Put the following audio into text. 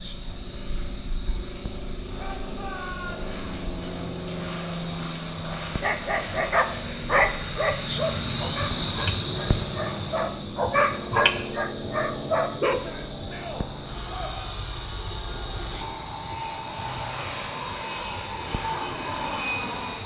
(no speech)